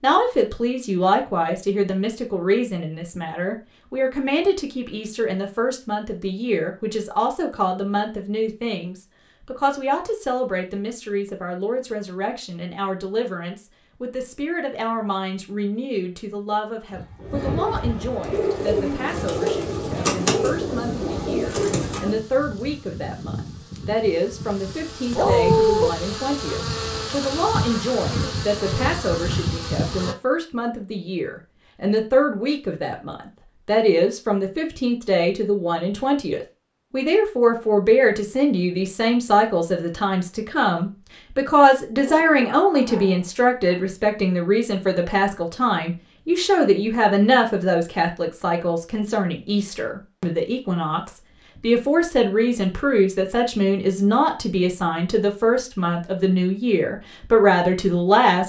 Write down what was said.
Now if it please you likewise to hear the mystical reason in this matter, we are commanded to keep Easter in the first month of the year, which is also called the month of new things, because we ought to celebrate the mysteries of our Lord's resurrection and our deliverance, with the spirit of our minds renewed to the love of heaven. For the law enjoined that the Passover should be kept in the first month of the year, in the 3rd week of that month, that is, from the 15th day to the 21st. For the law enjoined that the Passover should be kept in the first month of the year, and the 3rd week of that month, that is, from the 15th day to the 21st. We therefore forbear to send you these same cycles of the times to come, because, desiring only to be instructed respecting the reason for the Paschal time, you show that you have enough of those Catholic cycles concerning Easter. The equinox, the aforesaid reason proves that such moon is not to be assigned to the first month of the new year, but rather to the last